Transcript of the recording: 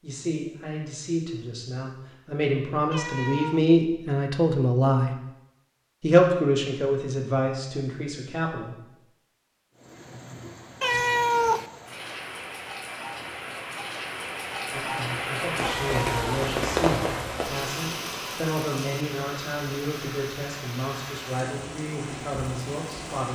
You see, I deceived him just now. I made him promise to believe me, and I told him a lie. He helped Grushenka with his advice to increase her capital. Then over many in our town knew of the grotesque and monstrous rivalry of the Father